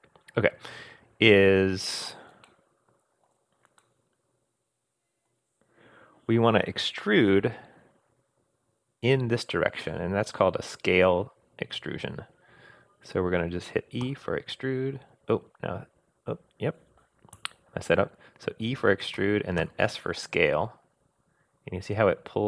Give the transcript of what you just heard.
Okay, is we want to extrude in this direction, and that's called a scale extrusion. So we're going to just hit E for extrude. Yep, messed that up. So E for extrude and then S for scale. And you see how it pulls